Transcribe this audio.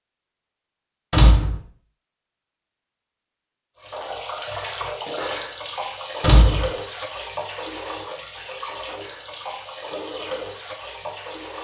(no speech)